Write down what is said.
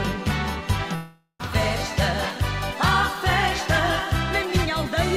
(no speech)